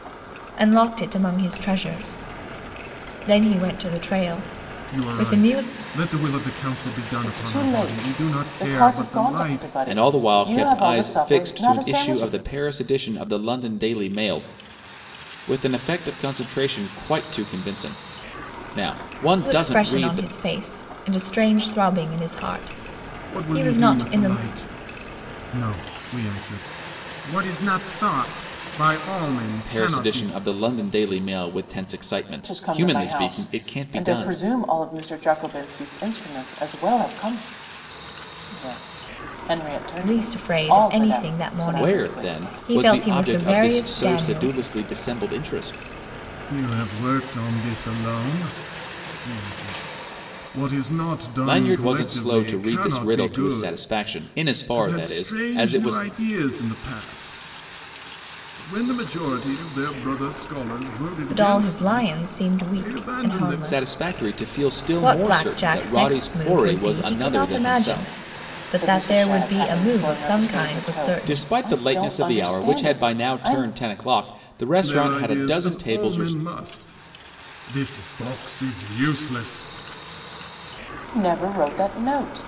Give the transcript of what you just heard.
and locked it among his treasures. Then he went to the trail. You are right. Let the will of the council be done upon our body. We do not care but the light. And all the while kept eyes fixed to an issue of the Paris edition of the London Daily Mail, with an effect of concentration quite too convincing. Now, one doesn't read expression on his face, and a strange throbbing in his heart. He was not in the light. No, we answered. What is not thought by all men Paris edition of the London Daily Mail with tense excitement. Humanly speaking, it can't be done. And I presume all of Mr. Jakobinski's instruments as well have come. Yeah. Henriette turned least afraid of anything that morning. Where, then, was the object of this so sedulously dissembled interest? You have worked on this alone? What is not done Lanyard wasn't slow to read this riddle to his satisfaction, in as far, that is, as it was ideas in the past. When the majority of their brother scholars voted but all his lions seemed weak and harmless. Satisfactory to feel still more certain that Roddy's quarry was another than himself. But that there would be a move of some kind was certain. Despite the lateness of the hour, which had by now turned 10 o'clock, the restaurant had a dozen tables. This box is useless. Never wrote that note.